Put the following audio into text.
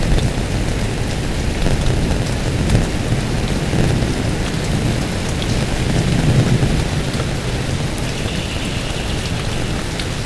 (no speech)